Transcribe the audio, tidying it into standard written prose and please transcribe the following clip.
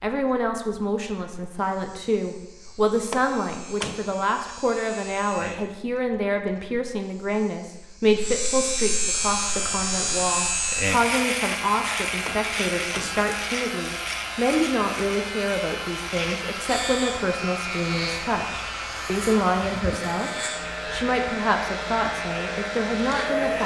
Everyone else was motionless and silent too, while the sunlight, which for the last quarter of an hour had here and there been piercing the grayness, made fitful streaks across the convent wall, causing some awe-stricken spectators to start timidly. Men did not really care about these things, except when their personal spleen was touched. Reason lying in herself? She might perhaps have thought so, if there had not been the fact